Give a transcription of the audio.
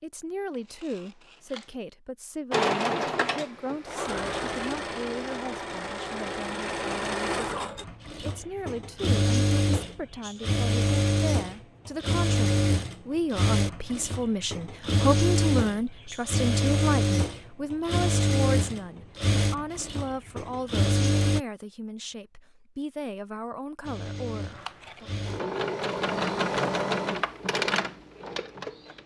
"It's nearly 2, said Kate, but civilly enough. She had grown to see that she could not bully her husband as she had done her father. "It's nearly 2, and it's supper time before we get there." "To the contrary, we are on a peaceful mission, hoping to learn, trusting to enlighten, with malice towards none, with honest love for all those who may wear the human shape, be they of our own color or..."